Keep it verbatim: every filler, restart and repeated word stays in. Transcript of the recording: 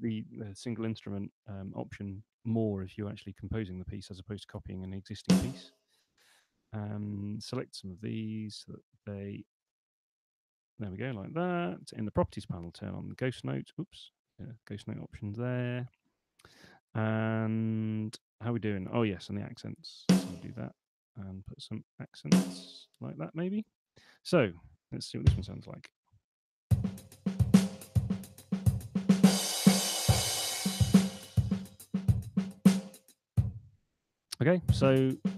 the, the single instrument um, option more if you're actually composing the piece as opposed to copying an existing piece. Um, select some of these so that they, there we go, like that. In the properties panel, turn on the ghost note. Oops, yeah, ghost note options there. And how are we doing? Oh yes, and the accents. So we'll do that and put some accents like that maybe. So let's see what this one sounds like. Okay, so